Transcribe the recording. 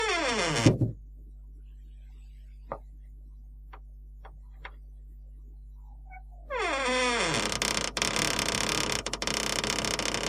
(no speech)